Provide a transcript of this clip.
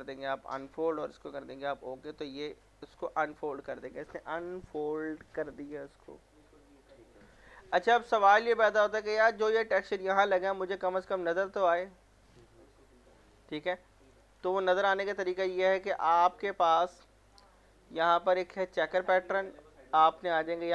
देंगे आप अनफोल्ड और इसको कर देंगे आप ओके, तो ये उसको अनफोल्ड कर देगा, इसने अनफोल्ड कर दिया उसको। अच्छा अब सवाल ये पैदा होता है कि यार जो ये टेक्सचर यहाँ लगा मुझे कम से कम नज़र तो आए, ठीक है। तो वो नज़र आने का तरीका ये है कि आपके पास यहाँ पर एक है चेकर पैटर्न, आपने आ जाएंगे